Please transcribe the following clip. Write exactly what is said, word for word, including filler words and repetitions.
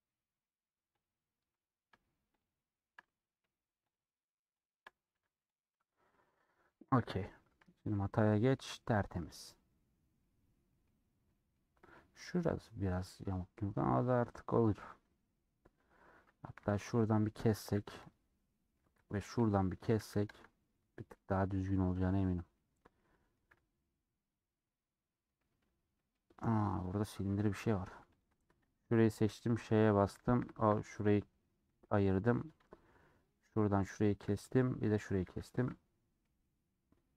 Okey. Şimdi mataya geç. Tertemiz. Şurası biraz yamuk yumuk ama da artık olur. Hatta şuradan bir kessek ve şuradan bir kessek bir tık daha düzgün olacağına eminim. Aa, burada silindir bir şey var. Şurayı seçtim, şeye bastım. Aa, şurayı ayırdım. Şuradan şurayı kestim, bir de şurayı kestim.